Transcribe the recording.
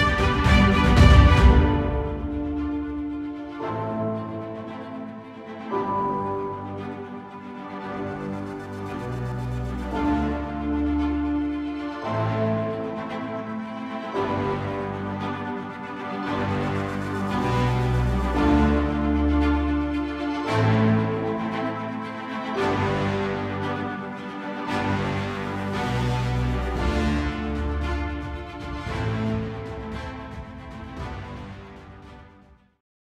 (no speech)